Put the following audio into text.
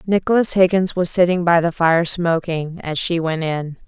Nicholas Higgins was sitting by the fire smoking as she went in.